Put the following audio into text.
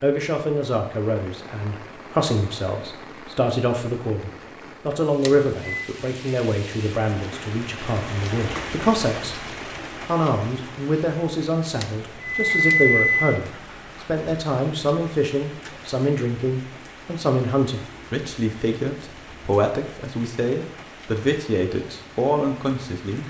Ovashoff and Nazarka rose and, crossing themselves, started off for the cordon, not along the riverbank, but breaking their way through the brambles to reach a path in the wood. The Cossacks, unarmed and with their horses unsaddled, just as if they were at home, spent their time some in fishing, some in drinking, and some in hunting. Richly figured, poetic as we say, but vitiated all unconsciously,